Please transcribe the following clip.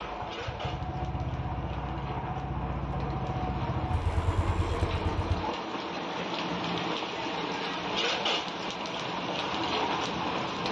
(no speech)